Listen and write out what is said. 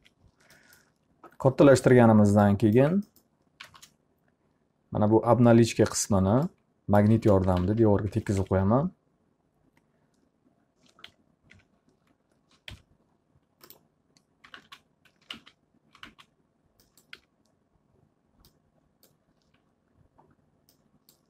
Kattalashtirganimizdan keyin mana bu obnalichka qismini magnit yordamida devorga tekkizib qo'yaman.